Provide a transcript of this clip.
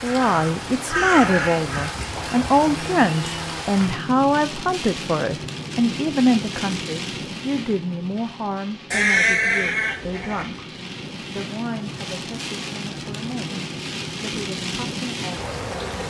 Why, it's my revolver, an old friend, and how I've hunted for it. And even in the country, you did me more harm than I did you. They drank. The wine had a tested him for a moment, but he was puffing off.